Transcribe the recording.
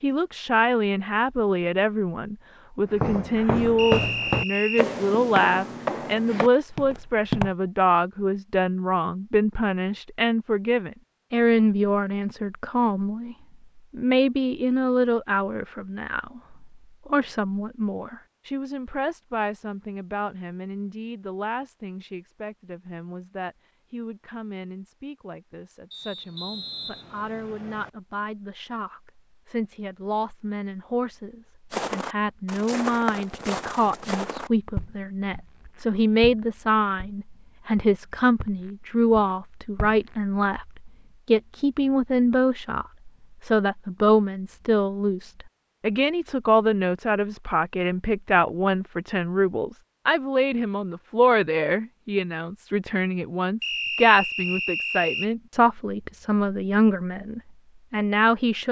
He looked shyly and happily at everyone, with a continual nervous little laugh, and the blissful expression of a dog who has done wrong, been punished, and forgiven. Arinbjorn answered calmly, "Maybe in a little hour from now, or somewhat more." She was impressed by something about him, and indeed the last thing she expected of him was that he would come in and speak like this at such a moment. But Otter would not abide the shock, since he had lost men and horses, and had no mind to be caught in the sweep of their net. So he made the sign, and his company drew off to right and left, yet keeping within bowshot, so that the bowmen still loosed. Again he took all the notes out of his pocket and picked out one for 10 rubles. "I've laid him on the floor there," he announced, returning at once, gasping with excitement, softly to some of the younger men, and now he shook